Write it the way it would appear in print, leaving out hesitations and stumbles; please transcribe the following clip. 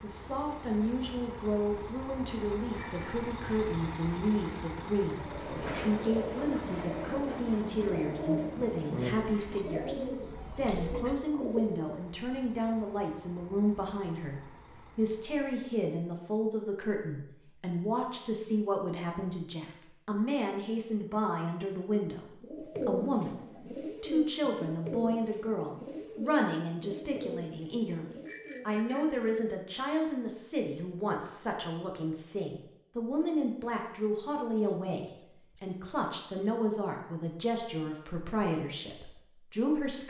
The soft, unusual glow flew into relief the pretty curtains and wreaths of green, and gave glimpses of cozy interiors and flitting, happy figures. Then, closing the window and turning down the lights in the room behind her, Miss Terry hid in the folds of the curtain and watched to see what would happen to Jack. A man hastened by under the window. A woman, 2 children, a boy and a girl, running and gesticulating eagerly. I know there isn't a child in the city who wants such a looking thing. The woman in black drew haughtily away and clutched the Noah's Ark with a gesture of proprietorship, drew her skirt